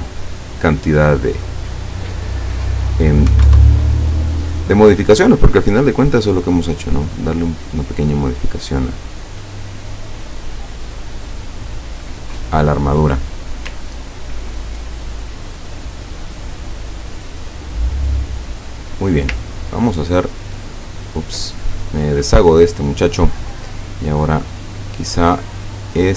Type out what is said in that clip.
cantidad de modificaciones, porque al final de cuentas eso es lo que hemos hecho, ¿no? Darle una pequeña modificación a la armadura. Muy bien, vamos a hacer, me deshago de este muchacho, y ahora quizá